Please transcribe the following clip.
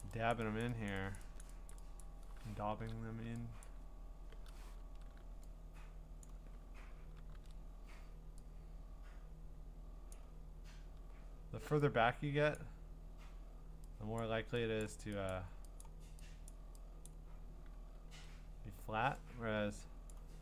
dabbing them in here. Daubing them in. The further back you get, the more likely it is to be flat, whereas